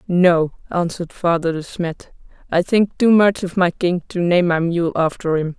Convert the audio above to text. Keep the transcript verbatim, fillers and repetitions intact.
"No," answered Father De Smet. "I think too much of my king to name my mule after him."